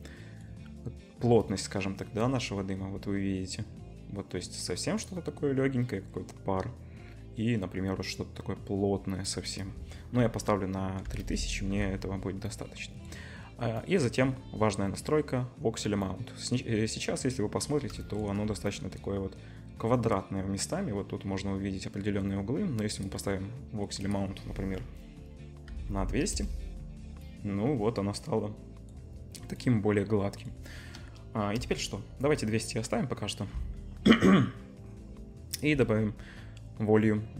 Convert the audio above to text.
плотность, скажем так, да, нашего дыма, вот вы видите. Вот, то есть совсем что-то такое легенькое, какой-то пар. И, например, вот что-то такое плотное совсем. Но я поставлю на 3000, мне этого будет достаточно. И затем важная настройка Voxel Amount. Сейчас, если вы посмотрите, то оно достаточно такое вот квадратное местами. Вот тут можно увидеть определенные углы. Но если мы поставим Voxel Amount, например, на 200, ну вот оно стало таким более гладким. И теперь что? Давайте 200 оставим пока что. И добавим Volume